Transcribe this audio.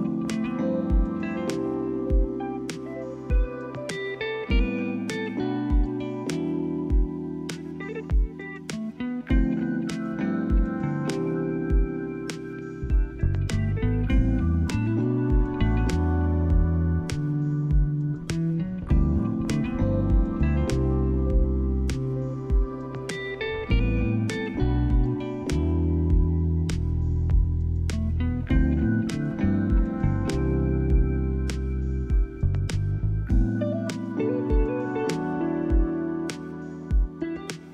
(no speech)